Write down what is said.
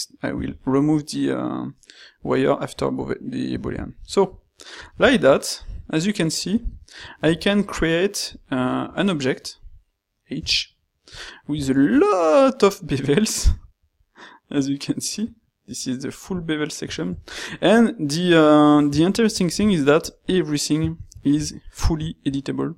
I will remove the wire after the boolean. So, like that, as you can see, I can create an object, H, with a lot of bevels, as you can see. This is the full bevel section. And the interesting thing is that everything is fully editable.